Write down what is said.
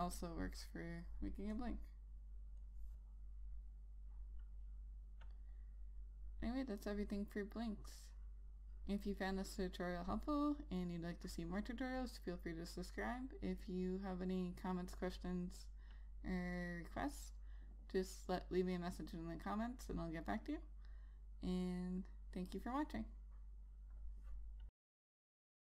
Also works for making a blank. Anyway, that's everything for blanks. If you found this tutorial helpful and you'd like to see more tutorials, feel free to subscribe. If you have any comments, questions, or requests, just leave me a message in the comments and I'll get back to you. And thank you for watching.